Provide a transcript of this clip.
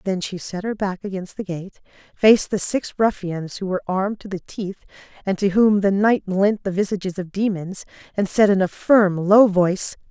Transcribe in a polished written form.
Then she set her back against the gate, faced the 6 ruffians who were armed to the teeth, and to whom the night lent the visages of demons, and said in a firm, low voice,